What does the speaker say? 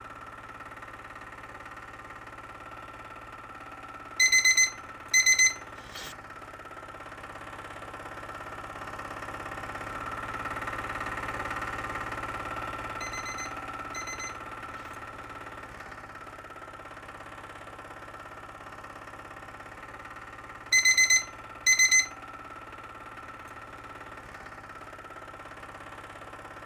(no speech)